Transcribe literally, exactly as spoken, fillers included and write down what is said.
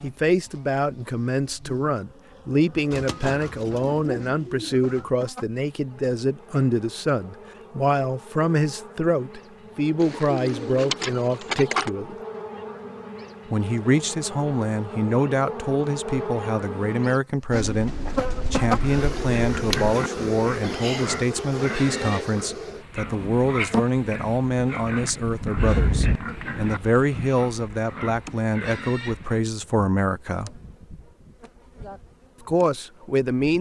He faced about and commenced to run, leaping in a panic alone and unpursued across the naked desert under the sun, while from his throat feeble cries broke inarticulate. When he reached his homeland, he no doubt told his people how the great American president championed a plan to abolish war and told the statesmen of the peace conference that the world is learning that all men on this earth are brothers, and the very hills of that black land echoed with praises for America. Of course, where the mean